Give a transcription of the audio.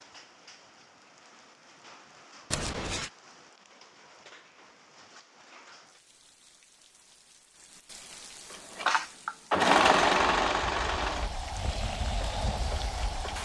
(no speech)